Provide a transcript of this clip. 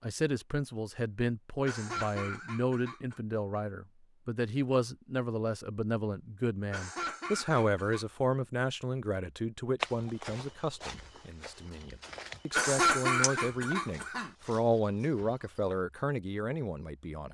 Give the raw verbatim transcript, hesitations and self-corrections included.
I said his principles had been poisoned by a noted infidel writer, but that he was nevertheless a benevolent, good man. This, however, is a form of national ingratitude to which one becomes accustomed in this dominion. Express going north every evening. For all one knew, Rockefeller or Carnegie or anyone might be on it.